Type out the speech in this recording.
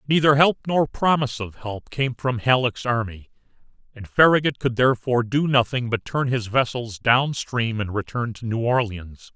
Neither help nor promise of help came from Halleck's army, and Farragut could therefore do nothing but turn his vessels downstream and return to New Orleans.